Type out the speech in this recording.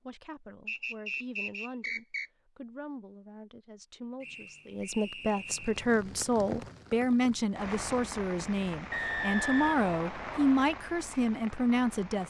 What capital, were it even in London, could rumble around it as tumultuously as Macbeth's perturbed soul? Bear mention of the sorcerer's name, and tomorrow he might curse him and pronounce a death